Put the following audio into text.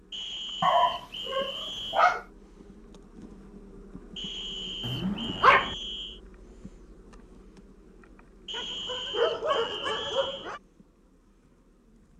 (no speech)